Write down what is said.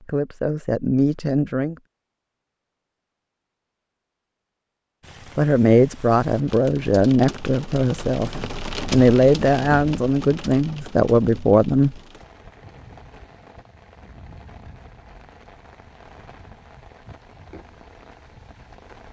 Calypso said meat and drink. But her maids brought ambrosia and nectar for herself, and they laid their hands on the good things that were before them.